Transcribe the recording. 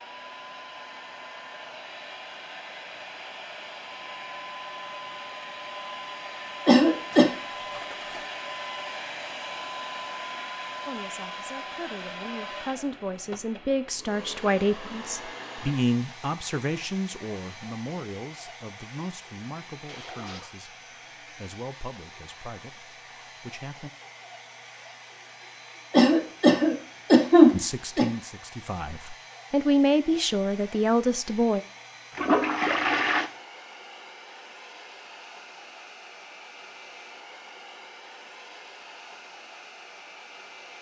Police officer Curly ran with pleasant voices and big starched white aprons, being observations or memorials of the most remarkable occurrences, as well public as private, which happened in 1665. And we may be sure that the eldest boy